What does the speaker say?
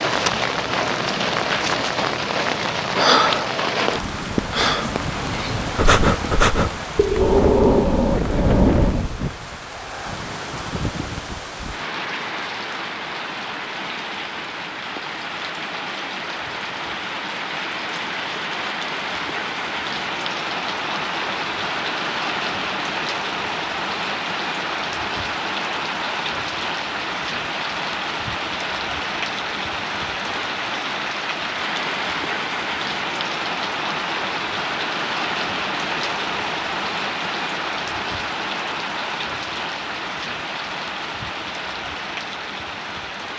(no speech)